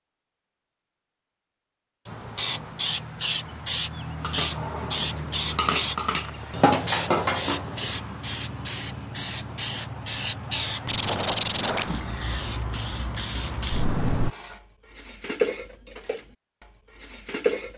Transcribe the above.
(no speech)